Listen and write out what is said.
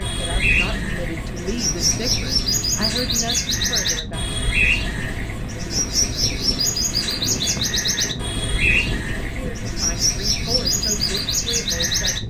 But I was not permitted to leave with Vickford. I heard nothing further about it. Here's the time to read forward so disagreeable as such